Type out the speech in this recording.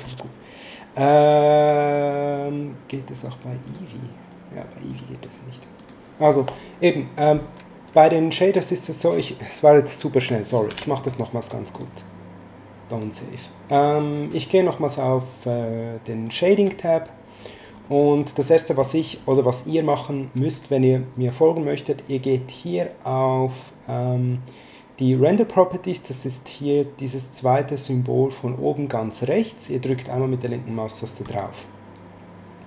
Geht es auch bei Eevee? Ja, bei Eevee geht das nicht. Also, eben, bei den Shaders ist es so, es war jetzt super schnell, sorry, ich mache das nochmals ganz gut. Don't save. Ich gehe nochmals auf den Shading-Tab und das erste, was ihr machen müsst, wenn ihr mir folgen möchtet, ihr geht hier auf die Render Properties, das ist hier dieses zweite Symbol von oben ganz rechts, ihr drückt einmal mit der linken Maustaste drauf.